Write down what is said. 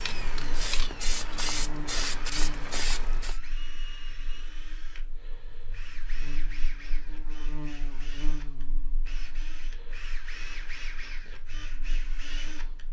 (no speech)